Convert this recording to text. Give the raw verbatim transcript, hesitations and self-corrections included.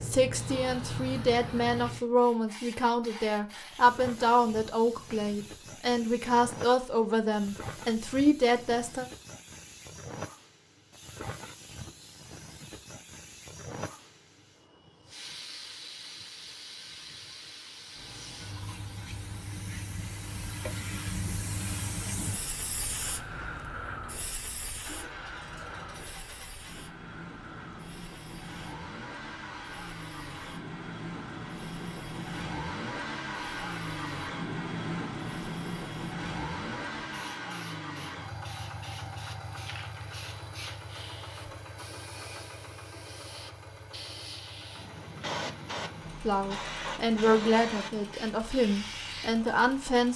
Sixty and three dead men of the Romans we counted there, up and down that oak blade, and we cast earth over them, and three dead Destard. Loud, and were glad of it, and of him, and the unfenced